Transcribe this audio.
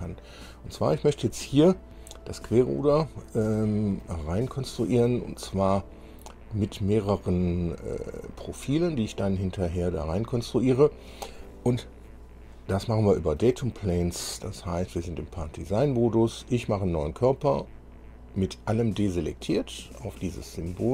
kann. Und zwar, ich möchte jetzt hier das Querruder rein konstruieren, und zwar mit mehreren Profilen, die ich dann hinterher da rein konstruiere. Und das machen wir über Datum Planes, das heißt, wir sind im Part Design Modus. Ich mache einen neuen Körper, mit allem deselektiert auf dieses Symbol.